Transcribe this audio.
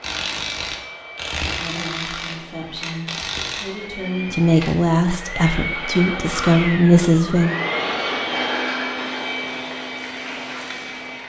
Inception, I determined to make a last effort to discover Mrs. Van.